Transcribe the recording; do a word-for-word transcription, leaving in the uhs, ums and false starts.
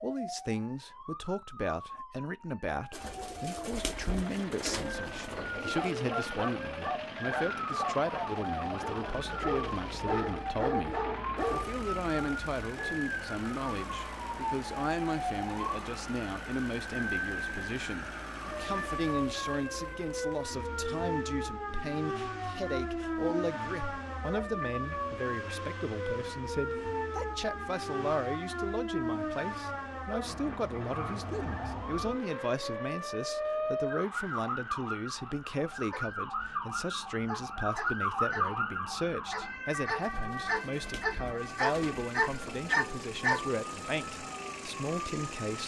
All these things were talked about and written about and caused a tremendous sensation. He shook his head despondently, and I felt that this dried-up little man was the repository of much that he had not told me. I feel that I am entitled to some knowledge, because I and my family are just now in a most ambiguous position. Comforting insurance against loss of time due to pain, headache, or la grippe. One of the men, a very respectable person, said, "That chap Vassalaro used to lodge in my place, and I've still got a lot of his things." It was on the advice of Mansus that the road from London to Lewes had been carefully covered, and such streams as passed beneath that road had been searched. As it happened, most of Kara's valuable and confidential possessions were at the bank. A small tin case